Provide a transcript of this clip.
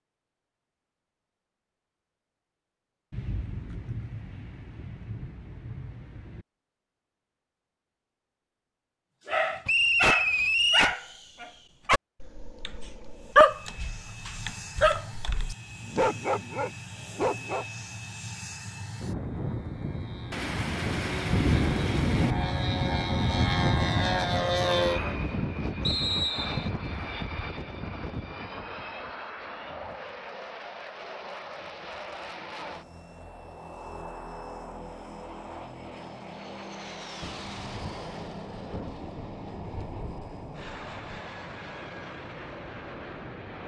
(no speech)